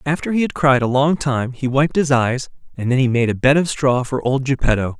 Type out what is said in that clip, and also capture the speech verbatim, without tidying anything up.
After he had cried a long time, he wiped his eyes, and then he made a bed of straw for old Geppetto.